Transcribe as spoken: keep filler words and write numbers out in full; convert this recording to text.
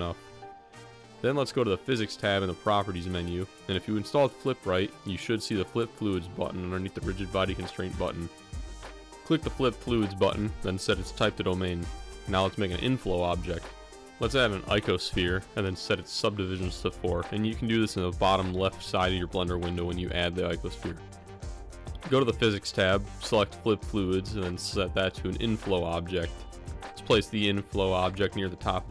enough. Then let's go to the Physics tab in the Properties menu, and if you installed FlipRight, you should see the Flip Fluids button underneath the Rigid Body Constraint button. Click the Flip Fluids button, then set its type to domain. Now let's make an inflow object. Let's add an icosphere, and then set its subdivisions to four, and you can do this in the bottom left side of your Blender window when you add the icosphere. Go to the Physics tab, select Flip Fluids, and then set that to an inflow object. Let's place the inflow object near the top